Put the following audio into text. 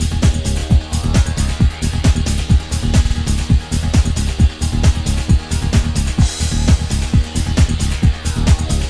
(no speech)